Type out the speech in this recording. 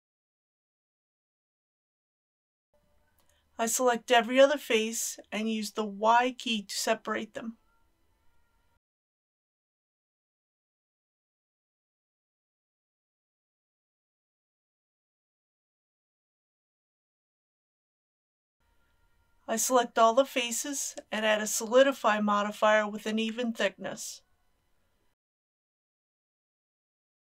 I select every other face and use the Y key to separate them. I select all the faces and add a solidify modifier with an even thickness.